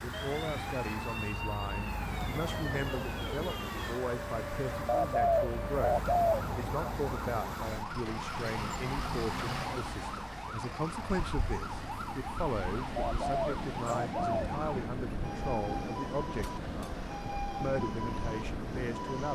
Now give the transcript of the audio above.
with all our studies on these lines, you must remember that development is always by perfectly natural growth. It is not brought about by unduly straining any portion of the system. As a consequence of this, it follows that the subjective mind is entirely under the control of the objective mind. Mode of imitation bears to another.